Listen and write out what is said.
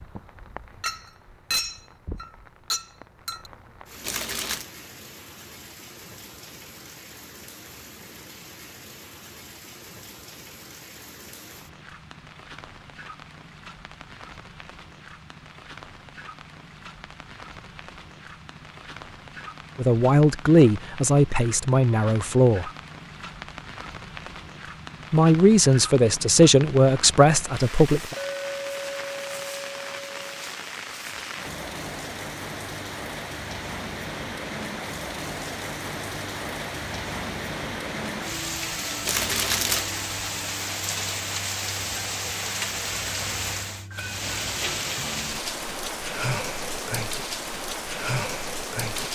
With a wild glee as I paced my narrow floor. My reasons for this decision were expressed at a public Thank you.